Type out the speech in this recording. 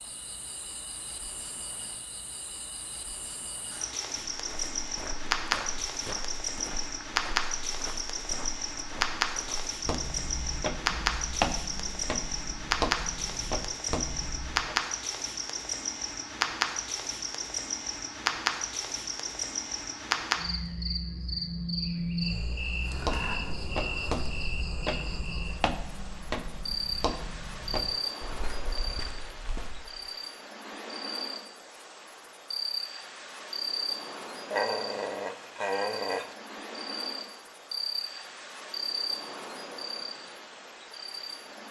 (no speech)